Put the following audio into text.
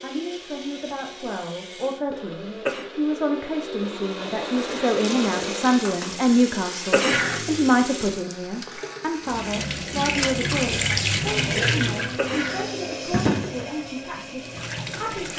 I knew when he was about 12 or 13, he was on a coasting steamer that used to go in and out of Sunderland and Newcastle, and he might have put in here. And Father, while he was a boy, he tried to get a call to an ancient practice.